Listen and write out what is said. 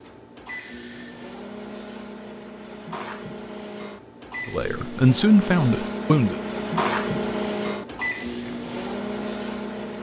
his lair and soon found it, wounded.